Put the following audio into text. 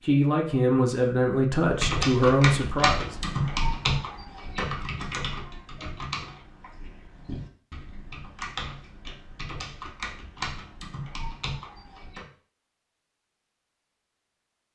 She, like him, was evidently touched to her own surprise.